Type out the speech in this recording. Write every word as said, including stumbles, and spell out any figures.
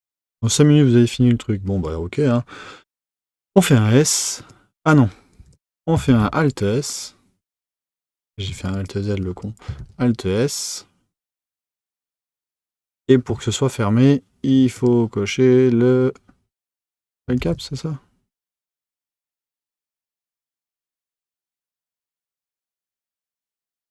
En cinq minutes, vous avez fini le truc. Bon, bah, ok. Hein. On fait un S. Ah non. On fait un Alt S. J'ai fait un Alt Z, le con. Alt S. Et pour que ce soit fermé, il faut cocher le file cap, c'est ça?